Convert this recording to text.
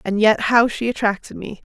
And yet how she attracted me.